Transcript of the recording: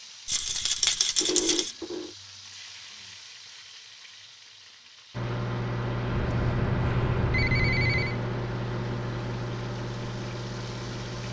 (no speech)